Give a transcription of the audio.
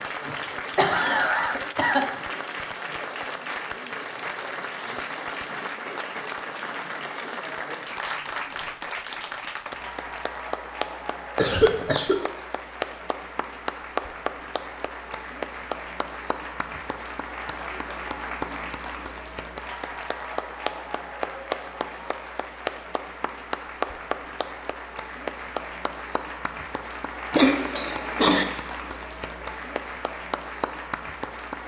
(no speech)